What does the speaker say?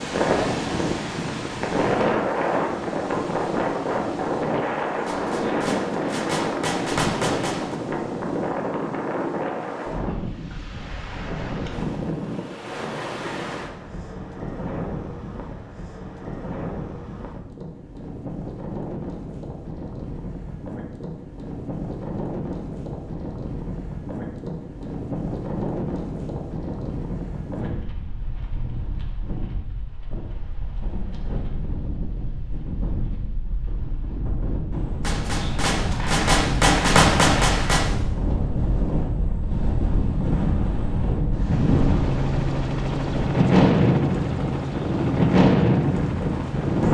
(no speech)